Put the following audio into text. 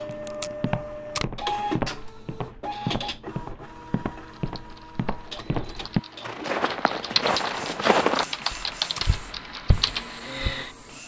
(no speech)